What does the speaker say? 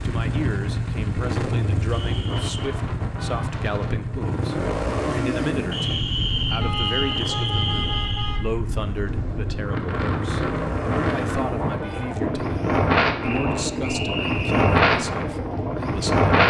To my ears came presently the drumming of swift, soft galloping hooves, and in a minute or two, out of the very disk of the moon, low thundered the terrible horse. I thought of my behavior to him, the more disgust I became with myself, and listened.